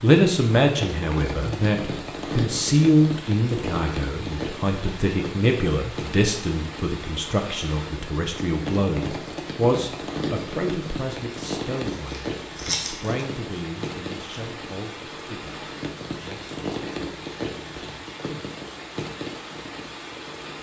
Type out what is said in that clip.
Let us imagine, however, that concealed in the cargo of hypothetic nebula destined for the construction of the terrestrial globe was a protoplasmic stowaway grained within in the shape of a figure just as